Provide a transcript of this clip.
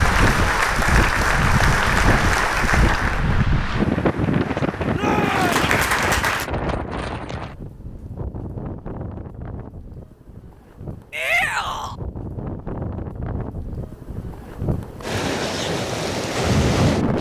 (no speech)